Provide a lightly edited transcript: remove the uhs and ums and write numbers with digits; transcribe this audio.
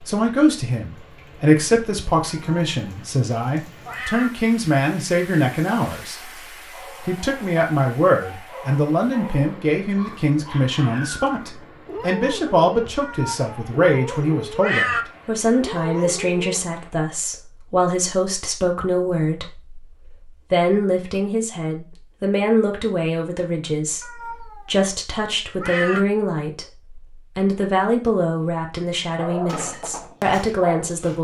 So I goes to him, and accept this poxy commission, says I. Turn king's man and save your neck and ours. He took me at my word, and the London pimp gave him the king's commission on the spot. And Bishop all but choked himself with rage when he was told of it. For some time the stranger sat thus, while his host spoke no word. Then, lifting his head, the man looked away over the ridges, just touched with the lingering light, and the valley below wrapped in the shadowy mists, where at a glance as the